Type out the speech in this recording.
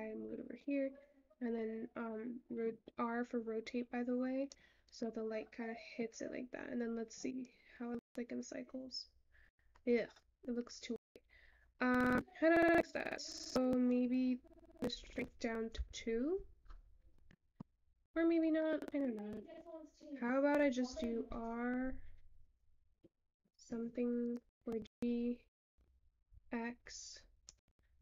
move it over here, and then R for rotate, by the way, so the light kind of hits it like that. And then let's see how it looks like in cycles. Yeah, it looks too white. How do I fix that? So maybe the strength down to 2, or maybe not. I don't know. How about I just do R something or G X